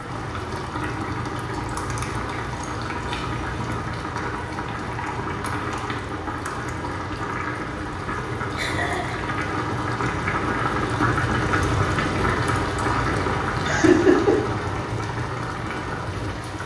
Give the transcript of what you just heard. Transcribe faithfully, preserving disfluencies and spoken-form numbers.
(no speech)